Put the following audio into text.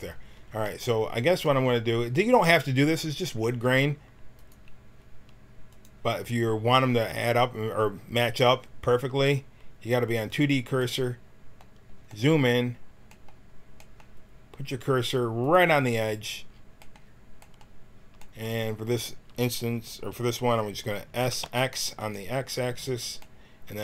there. All right, so I guess what I'm going to do, you don't have to do this, it's just wood grain. But if you want them to add up or match up perfectly, you got to be on 2D cursor, zoom in, put your cursor right on the edge. And for this instance, or for this one, I'm just going to SX on the X-axis.